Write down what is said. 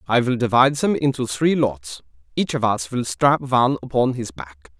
I will divide them into 3 lots. Each of us will strap one upon his back.